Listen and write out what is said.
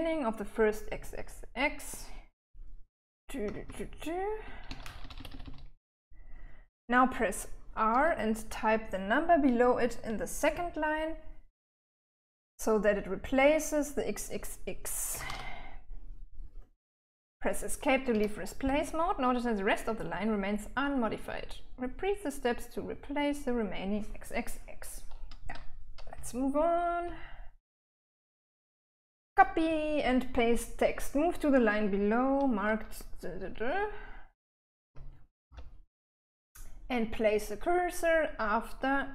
beginning of the first XXX. Now press R and type the number below it in the second line so that it replaces the XXX. Press Escape to leave replace mode. Notice that the rest of the line remains unmodified. Repeat the steps to replace the remaining XXX. Yeah. Let's move on. Copy and paste text. Move to the line below, marked and place the cursor after